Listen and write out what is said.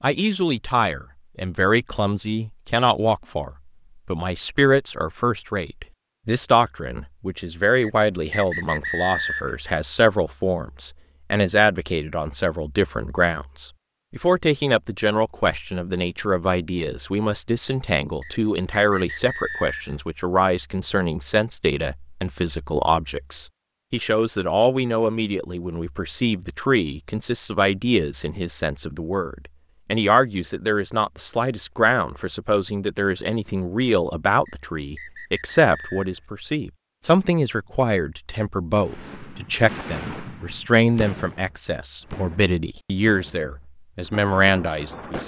I easily tire, am very clumsy, cannot walk far, but my spirits are first-rate. This doctrine, which is very widely held among philosophers, has several forms, and is advocated on several different grounds. Before taking up the general question of the nature of ideas, we must disentangle two entirely separate questions which arise concerning sense data and physical objects. He shows that all we know immediately when we perceive the tree consists of ideas in his sense of the word, and he argues that there is not the slightest ground for supposing that there is anything real about the tree except what is perceived. Something is required to temper both, to check them, restrain them from excess, morbidity. Years there, as memorandized